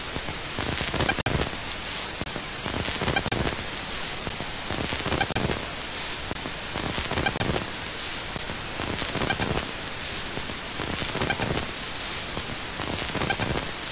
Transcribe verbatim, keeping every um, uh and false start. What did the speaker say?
(no speech)